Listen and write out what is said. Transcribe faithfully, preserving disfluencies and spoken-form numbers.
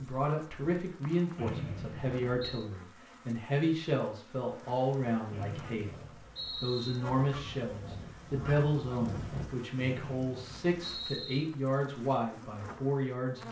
brought up terrific reinforcements of heavy artillery, and heavy shells fell all round like hail. Those enormous shells, the devil's own, which make holes six to eight yards wide by four yards